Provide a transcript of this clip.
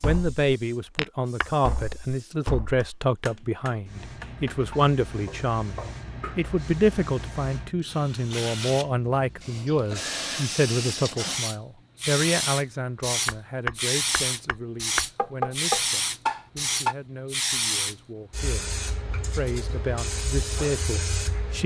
When the baby was put on the carpet and its little dress tucked up behind, it was wonderfully charming. "It would be difficult to find two sons-in-law more unlike than yours," he said with a subtle smile. Darya Alexandrovna had a great sense of relief when Annushka, whom she had known for years, walked in, praised about this theatre.